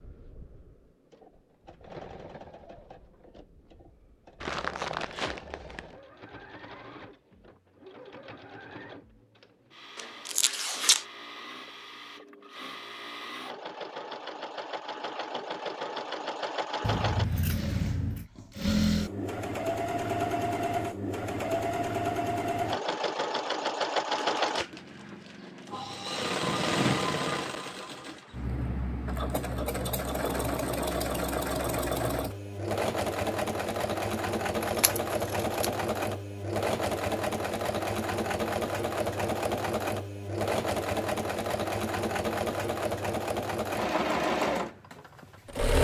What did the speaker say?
(no speech)